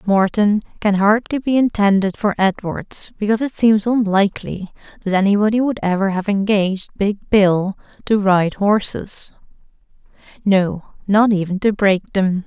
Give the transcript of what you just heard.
Morton can hardly be intended for Edwards because it seems unlikely that anybody would ever have engaged Big Bill to ride horses. No, not even to break them.